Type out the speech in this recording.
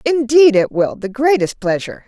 Indeed it will. The greatest pleasure.